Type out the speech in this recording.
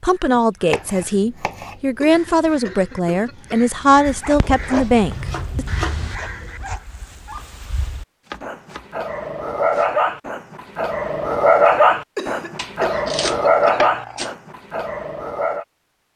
"Pumpin' Aldgate," says he. "Your grandfather was a bricklayer, and his hod is still kept in the bank."